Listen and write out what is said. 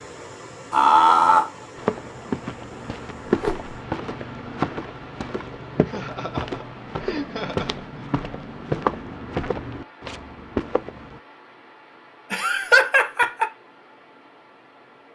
(no speech)